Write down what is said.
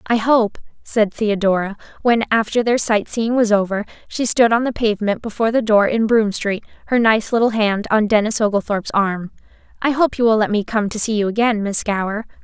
"I hope," said Theodora, when, after their sightseeing was over, she stood on the pavement before the door in Broome Street, her nice little hand on Dennis Oglethorpe's arm. "I hope you will let me come to see you again, Miss Gower."